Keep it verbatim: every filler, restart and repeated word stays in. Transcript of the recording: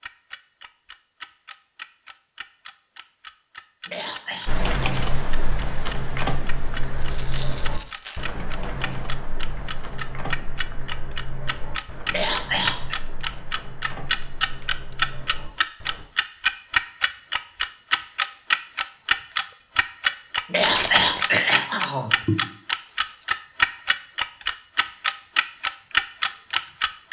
(no speech)